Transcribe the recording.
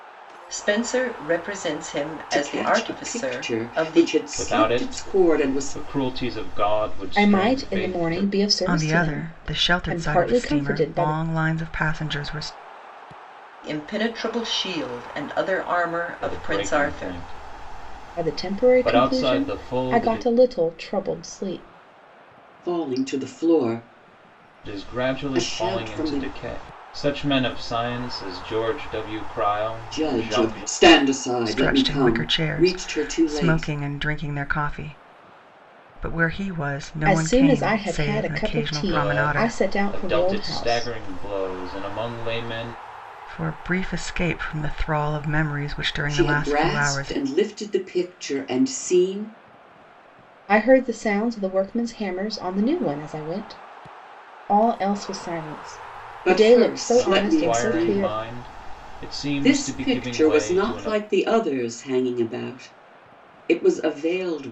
Spencer represents him as the artificer of the without it, the cruelties of God would I might in the morning be of service to him. On the other, the sheltered side of the steamer, long lines of passengers were impenetrable shield and other armor of Prince Arthur. By the temporary conclusion, I got a little troubled sleep. Falling to the floor, it is gradually falling into decay. Such men of science as George W. Cryle, stand aside, stretched in wicker chairs, reached her too late, smoking and drinking their coffee. But where he was, no one came, as I had had a cup of tea, I set out for the old house. Staggering blows, and among laymen, for a brief escape from the thrall of memories which during the last few hours and lifted the picture and seen. I heard the sounds of the workmen's hammers on the new one as I went. All else was silence. The day looked so honest and so clear. It seems this picture was not like the others hanging about. It was a veiled